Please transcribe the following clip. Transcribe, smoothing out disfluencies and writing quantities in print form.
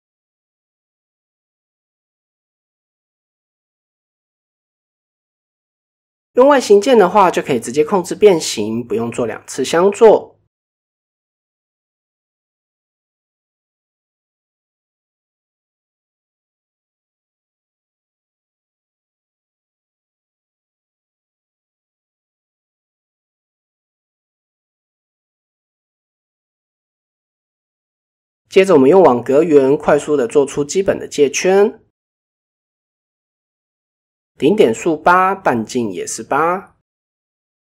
用外形键的话，就可以直接控制变形，不用做2次相做。接着我们用网格圆快速的做出基本的界圈，顶点数8，半径也是8。